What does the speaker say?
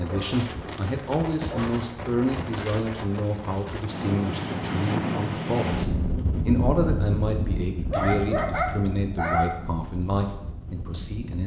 In addition, I had always a most earnest desire to know how to distinguish the true from the false, in order that I might be able clearly to discriminate the right path in life and proceed in